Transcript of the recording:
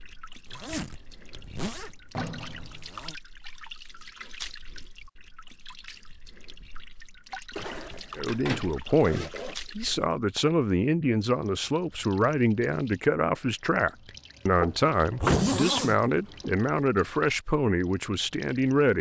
Getting to a point, he saw that some of the Indians on the slopes were riding down to cut off his track. And on time, he dismounted and mounted a fresh pony which was standing ready.